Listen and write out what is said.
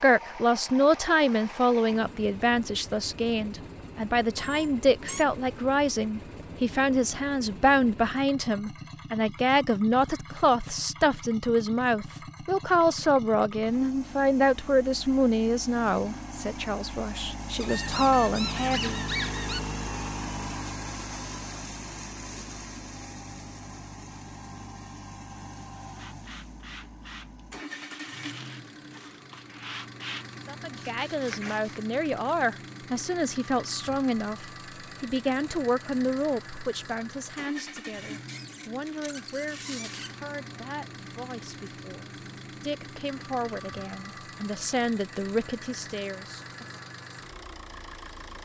Gurk lost no time in following up the advantage thus gained, and by the time Dick felt like rising, he found his hands bound behind him, and a gag of knotted cloth stuffed into his mouth. "We'll call Sobrog in and find out where this Mooney is now," said Charles Rush. She was tall and heavy. Gag in his mouth, and there you are. As soon as he felt strong enough, he began to work on the rope which bound his hands together, wondering where he had heard that voice before. Dick came forward again and ascended the rickety stairs.